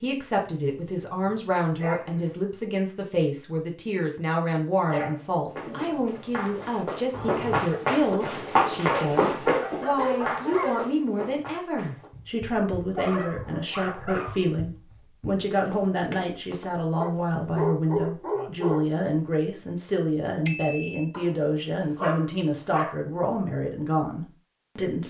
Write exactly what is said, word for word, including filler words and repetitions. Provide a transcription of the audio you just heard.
He accepted it with his arms round her and his lips against the face where the tears now ran warm and salt. "I won't give you up just because you're ill," she said. "Why, you want me more than ever." She trembled with anger and a sharp hurt feeling. When she got home that night she sat a long while by her window. Julia and Grace and Celia and Betty and Theodosia and Clementina Stockard were all married and gone. Didn't